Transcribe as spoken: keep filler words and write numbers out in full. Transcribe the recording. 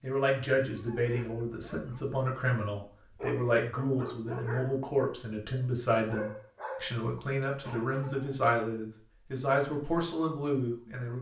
They were like judges debating over the sentence upon a criminal. They were like ghouls with an immobile corpse in a tomb beside them. Action would clean up to the rims of his eyelids. His eyes were porcelain blue, and they were